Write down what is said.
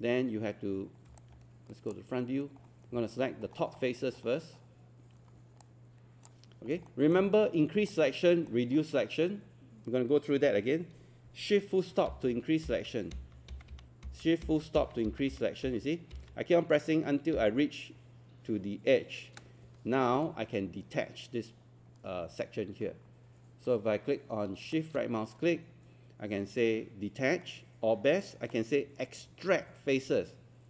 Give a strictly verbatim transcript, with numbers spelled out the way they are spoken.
then you have to, let's go to the front view. I'm going to select the top faces first. Okay, remember increase selection, reduce selection. I'm going to go through that again. Shift full stop to increase selection. Shift full stop to increase selection, you see. I keep on pressing until I reach to the edge. Now I can detach this uh, section here. So if I click on shift right mouse click, I can say detach, or best, I can say extract faces.